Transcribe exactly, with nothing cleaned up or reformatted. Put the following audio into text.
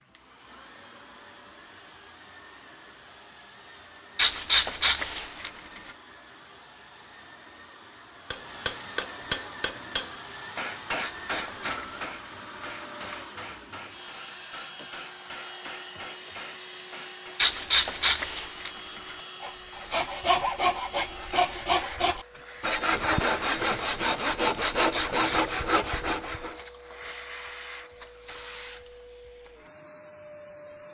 (no speech)